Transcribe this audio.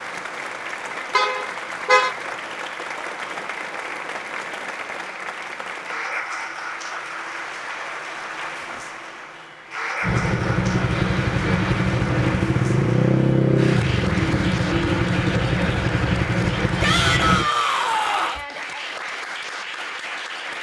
(no speech)